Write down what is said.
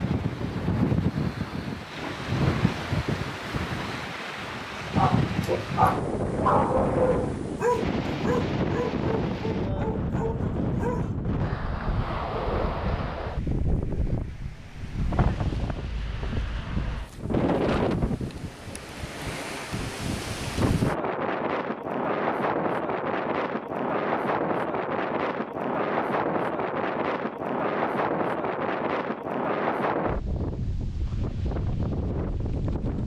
(no speech)